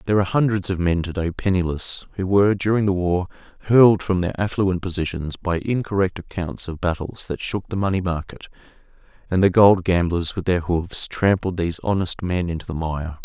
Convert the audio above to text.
There are hundreds of men today penniless who were, during the war, hurled from their affluent positions by incorrect accounts of battles that shook the money market, and the gold gamblers with their hooves trampled these honest men into the mire.